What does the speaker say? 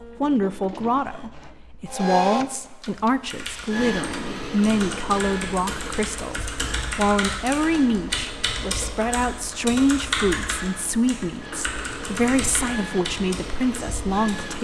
wonderful grotto, its walls and arches glittering with many-colored rock crystals, while in every niche were spread out strange fruits and sweetmeats, the very sight of which made the princess long to taste.